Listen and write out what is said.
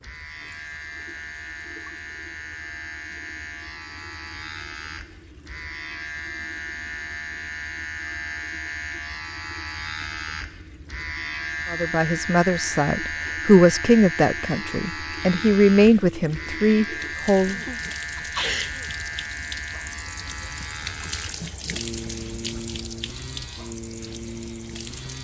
Father by his mother's side, who was king of that country, and he remained with him 3 whole